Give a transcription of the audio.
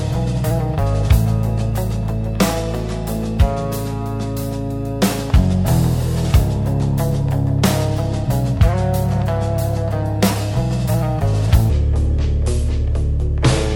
(no speech)